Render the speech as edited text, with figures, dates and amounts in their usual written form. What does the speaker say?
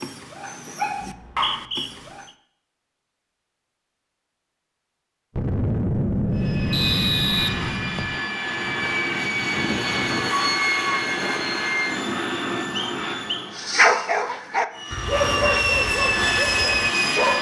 (no speech)